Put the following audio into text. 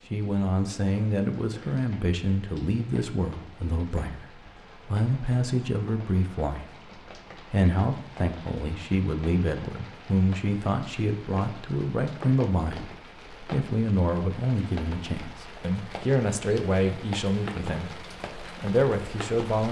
She went on saying that it was her ambition to leave this world a little brighter by the passage of her brief life, and how thankfully she would leave Edward, whom she thought she had brought to a right frame of mind, if Leonora would only give him a chance. Here in a straight way ye shall meet with him. And therewith he showed Balin